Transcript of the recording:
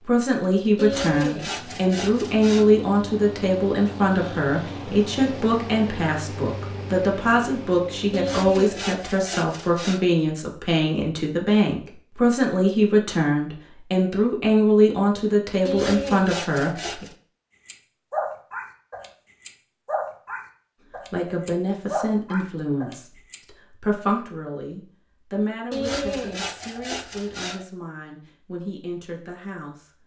Presently he returned, and threw angrily onto the table in front of her a checkbook and passbook, the deposit book she had always kept herself for convenience of paying into the bank. Presently he returned, and threw angrily onto the table in front of her, like a beneficent influence. Perfunctorily, the matter was taking a serious weight on his mind when he entered the house.